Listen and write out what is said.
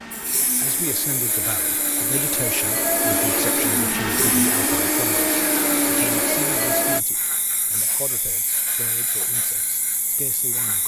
As we ascended the valley, the vegetation, with the exception of a few woody alpine fungus, became exceedingly scanty, and the quadrupeds, birds or insects, scarcely one